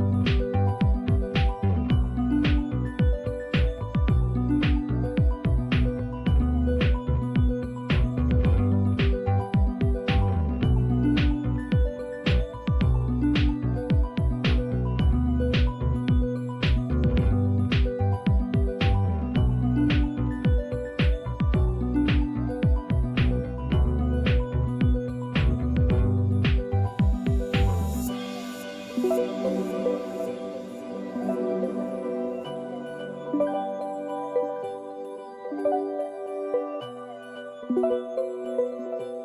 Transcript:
(no speech)